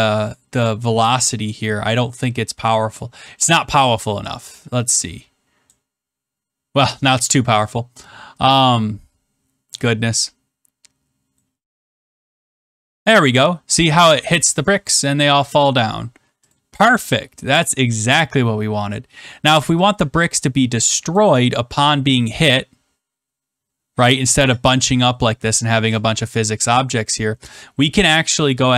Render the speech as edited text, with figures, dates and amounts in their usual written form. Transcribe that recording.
the velocity here. I don't think it's powerful. It's not powerful enough. Let's see. Well, now it's too powerful. Goodness. There we go. See how it hits the bricks and they all fall down. Perfect. That's exactly what we wanted. Now, if we want the bricks to be destroyed upon being hit, right, instead of bunching up like this and having a bunch of physics objects here, we can actually go